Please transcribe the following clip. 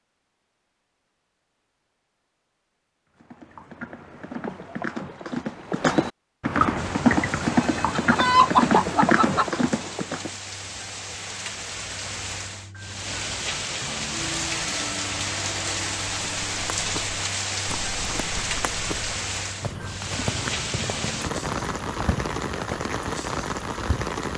(no speech)